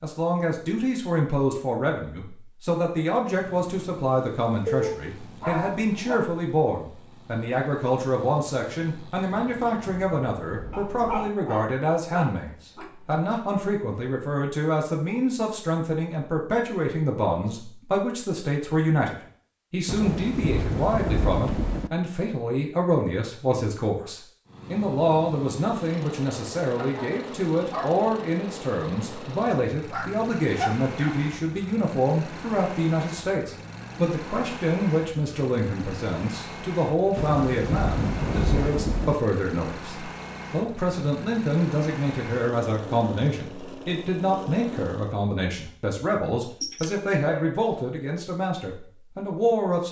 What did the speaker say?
as long as duties were imposed for revenue, so that the object was to supply the common treasury, it had been cheerfully borne, and the agriculture of one section and the manufacturing of another were properly regarded as handmaids, and not unfrequently referred to as the means of strengthening and perpetuating the bonds by which the states were united. He soon deviated widely from it, and fatally erroneous was his course. In the law there was nothing which necessarily gave to it, or in its terms violated, the obligation that duty should be uniform throughout the United States. But the question which Mr. Lincoln presents to the whole family of man deserves a further notice. Though President Lincoln designated her as a combination, it did not make her a combination, as rebels, as if they had revolted against a master, and a war of